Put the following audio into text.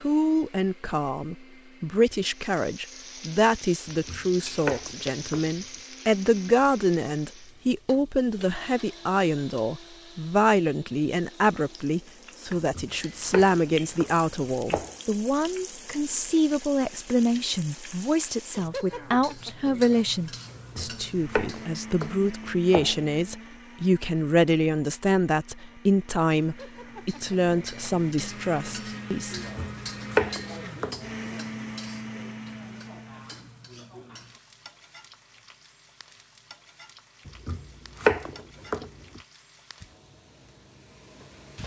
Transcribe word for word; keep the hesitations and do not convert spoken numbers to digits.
Cool and calm, British courage, that is the true sort, gentlemen. At the garden end he opened the heavy iron door, violently and abruptly, so that it should slam against the outer wall. The one conceivable explanation voiced itself without her volition. Stupid as the brute creation is, you can readily understand that, in time, it learnt some distrust.